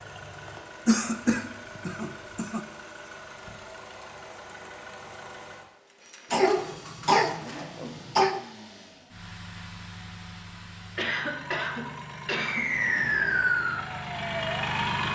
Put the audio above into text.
(no speech)